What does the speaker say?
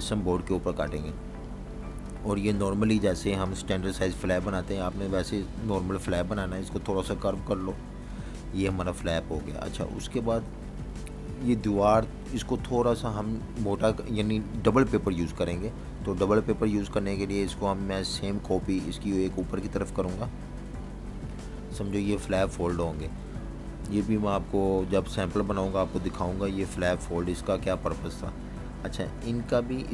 हम बोर्ड के ऊपर काटेंगे। और ये नॉर्मली जैसे हम स्टैंडर्ड साइज़ फ्लैप बनाते हैं, आपने वैसे नॉर्मल फ्लैप बनाना है। इसको थोड़ा सा कर्व कर लो, ये हमारा फ्लैप हो गया। अच्छा, उसके बाद ये दीवार, इसको थोड़ा सा हम मोटा यानी डबल पेपर यूज़ करेंगे। तो डबल पेपर यूज़ करने के लिए इसको मैं सेम कॉपी इसकी एक ऊपर की तरफ करूँगा। समझो ये फ्लैप फोल्ड होंगे, ये भी मैं आपको जब सैंपल बनाऊँगा आपको दिखाऊँगा ये फ्लैप फोल्ड इसका क्या पर्पज़ था। अच्छा, इनका भी